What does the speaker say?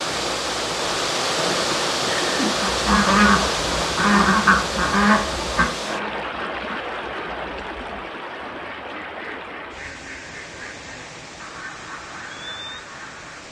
(no speech)